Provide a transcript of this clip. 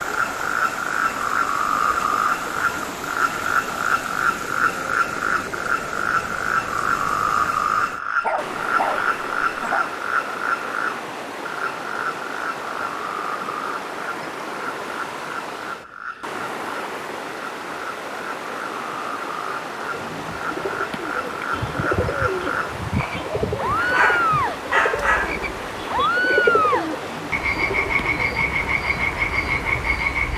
(no speech)